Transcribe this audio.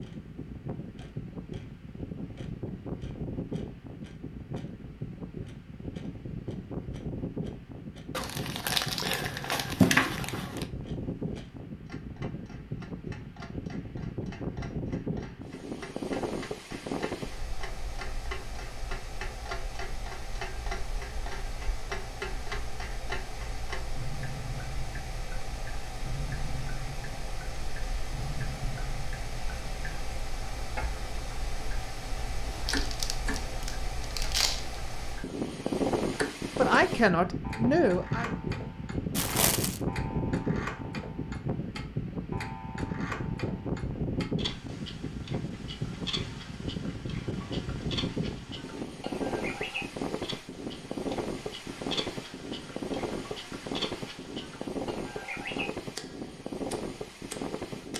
I cannot. No,